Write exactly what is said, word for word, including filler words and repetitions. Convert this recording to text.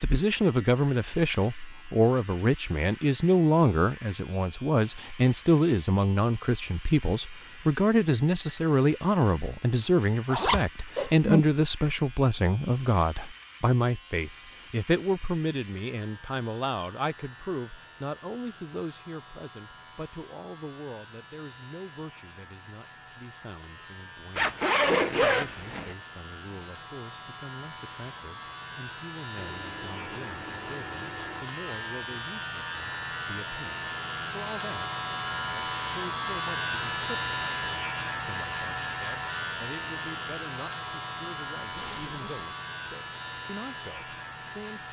The position of a government official or of a rich man is no longer, as it once was and still is among non-Christian peoples, regarded as necessarily honorable and deserving of respect, and under the special blessing of God. By my faith, if it were permitted me and time allowed, I could prove, not only to those here present, but to all the world, that there is no virtue that is not to be found in a duenna. Positions based on the rule of force become less attractive, and fewer men are found willing to fill them, the more will their uselessness be apparent. For all that, however, there is still much to be put against them, for my father said that it would be better not to stir the rice, even though it sticks. Do not go. Stand